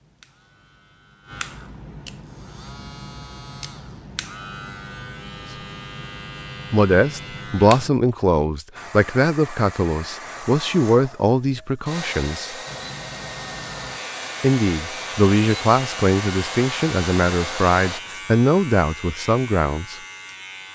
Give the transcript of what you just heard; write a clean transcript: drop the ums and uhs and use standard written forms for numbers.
Modest, blossom enclosed, like that of Catullus, was she worth all these precautions? Indeed, the leisure class claims a distinction as a matter of pride, and no doubt with some grounds.